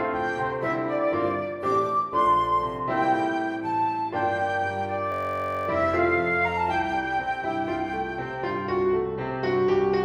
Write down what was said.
(no speech)